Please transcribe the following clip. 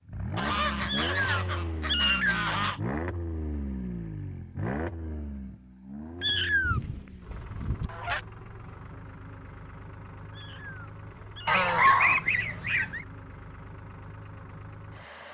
(no speech)